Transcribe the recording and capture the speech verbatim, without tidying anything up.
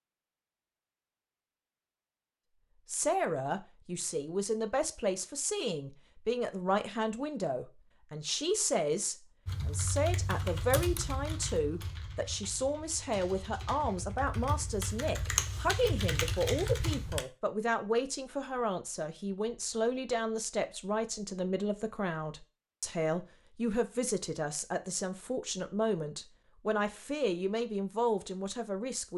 Sarah, you see, was in the best place for seeing, being at the right-hand window. And she says, and said at the very time too, that she saw Miss Hale with her arms about Master's neck, hugging him before all the people. But without waiting for her answer, he went slowly down the steps right into the middle of the crowd. Miss Hale, you have visited us at this unfortunate moment, when I fear you may be involved in whatever risk we